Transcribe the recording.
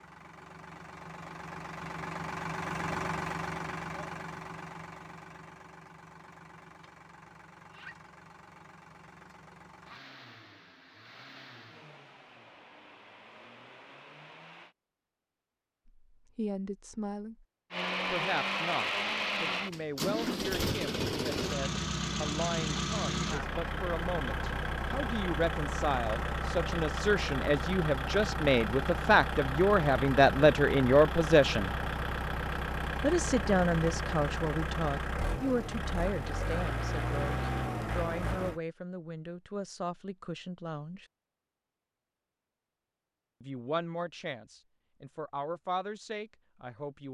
He ended, smiling. Perhaps not, but you may well hear him that said, a lying tongue is but for a moment. How do you reconcile such an assertion as you have just made with the fact of your having that letter in your possession? Let us sit down on this couch while we talk. You are too tired to stand, said Rose, drawing her away from the window to a softly cushioned lounge. Give you one more chance, and for our father's sake, I hope you